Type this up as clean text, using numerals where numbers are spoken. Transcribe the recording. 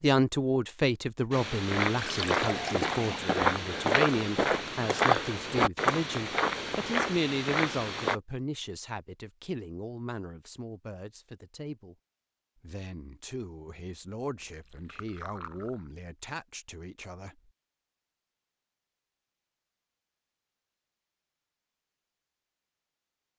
The untoward fate of the robin in Latin countries bordering on the Mediterranean has nothing to do with religion, but is merely the result of a pernicious habit of killing all manner of small birds for the table. Then, too, his lordship and he are warmly attached to each other.